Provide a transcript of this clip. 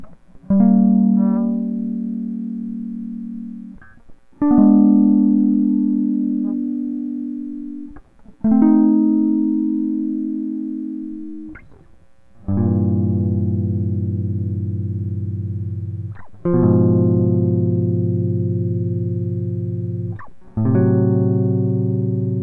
(no speech)